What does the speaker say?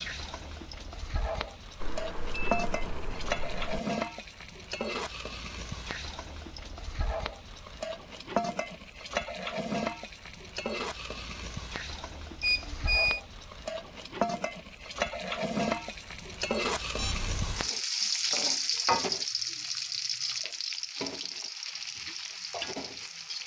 (no speech)